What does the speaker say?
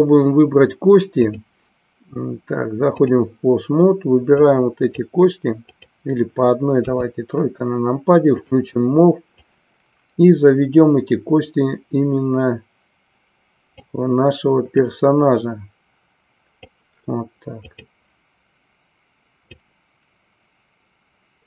Попробуем выбрать кости. Так, заходим в POS-мод, выбираем вот эти кости. Или по одной, давайте тройка на нампаде, включим MOV. И заведем эти кости именно у нашего персонажа. Вот так.